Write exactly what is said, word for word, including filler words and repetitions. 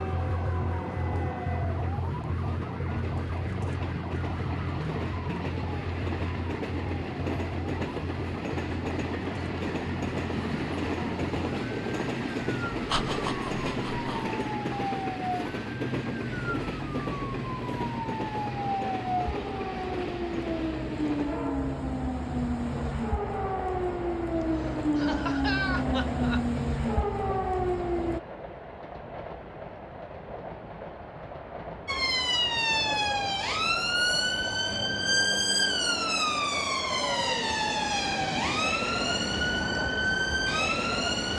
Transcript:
(no speech)